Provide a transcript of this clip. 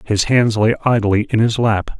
His hands lay idly in his lap.